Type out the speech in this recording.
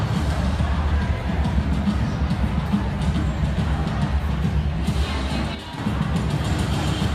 (no speech)